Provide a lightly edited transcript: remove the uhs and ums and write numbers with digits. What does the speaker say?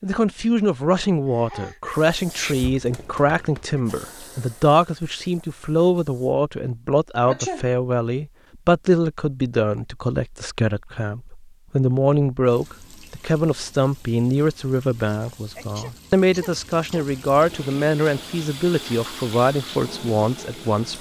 The confusion of rushing water, crashing trees and crackling timber, and the darkness which seemed to flow over the water and blot out the fair valley, but little could be done to collect the scattered camp. When the morning broke, the cabin of Stumpy, nearest the river bank, was gone. They made a discussion in regard to the manner and feasibility of providing for its wants at once